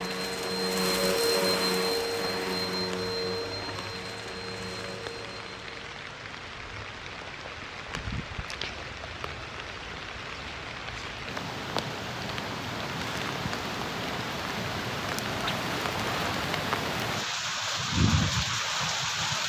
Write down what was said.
(no speech)